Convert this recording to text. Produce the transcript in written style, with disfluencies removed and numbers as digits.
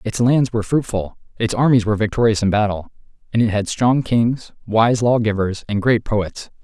Its lands were fruitful, its armies were victorious in battle, and it had strong kings, wise lawgivers, and great poets.